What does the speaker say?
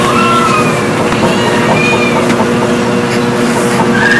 (no speech)